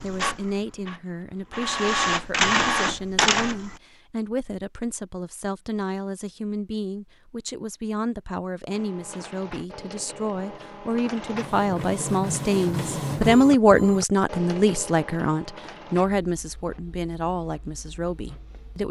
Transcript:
There was innate in her an appreciation of her own position as a woman, and with it a principle of self-denial as a human being, which it was beyond the power of any Mrs. Roby to destroy or even to defile by small stains. But Emily Wharton was not in the least like her aunt, nor had Mrs. Wharton been at all like Mrs. Roby.